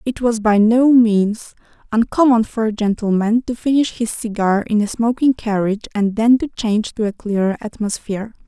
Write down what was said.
It was by no means uncommon for a gentleman to finish his cigar in a smoking carriage and then to change to a clearer atmosphere.